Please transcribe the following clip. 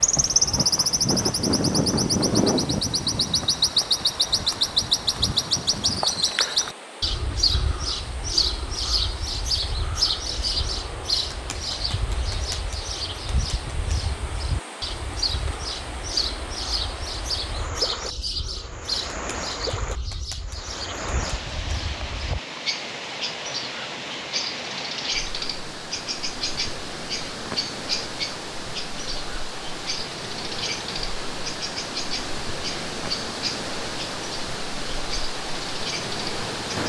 (no speech)